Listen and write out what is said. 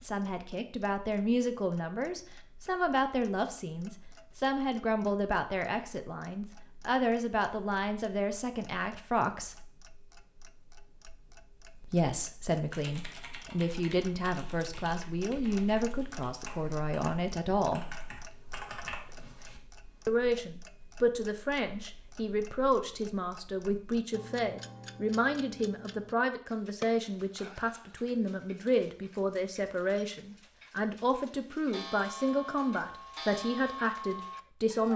Some had kicked about their musical numbers, some about their love scenes, some had grumbled about their exit lines, others about the lines of their second act frocks. "Yes," said McLean, "and if you didn't have a first-class wheel, you never could cross the corduroy on it at all." But to the French he reproached his master with breach of faith, reminded him of the private conversation which had passed between them at Madrid before their separation, and offered to prove by single combat that he had acted dishonourably.